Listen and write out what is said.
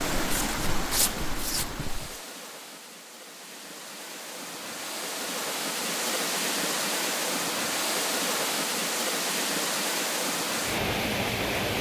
(no speech)